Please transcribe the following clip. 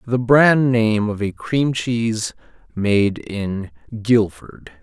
the brand name of a cream cheese made in Guilford.